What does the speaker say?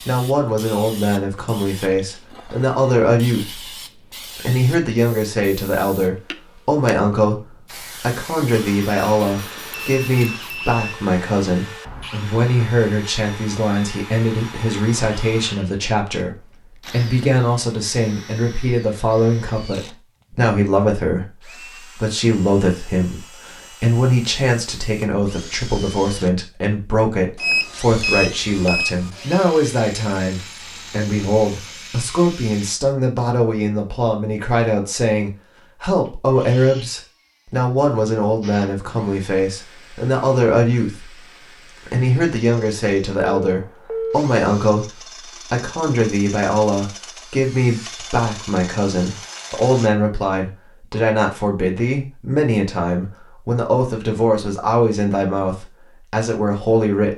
Now one was an old man of comely face, and the other a youth. And he heard the younger say to the elder, "O my uncle, I conjure thee by Allah, give me back my cousin." And when he heard her chant these lines, he ended his recitation of the chapter, and began also to sing, and repeated the following couplet. Now he loveth her, but she loatheth him. And when he chanced to take an oath of triple divorcement, and broke it, forthright she left him. Now is thy time. And behold, a scorpion stung the Badawi in the plum, and he cried out, saying, "Help, O Arabs!" Now one was an old man of comely face, and the other a youth. And he heard the younger say to the elder, "O my uncle, I conjure thee by Allah, give me back my cousin." The old man replied, "Did I not forbid thee? Many a time, when the oath of divorce was always in thy mouth, as it were holy writ